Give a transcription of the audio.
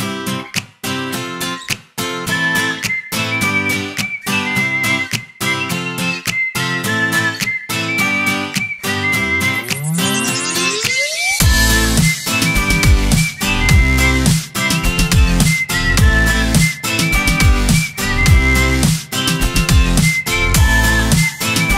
(no speech)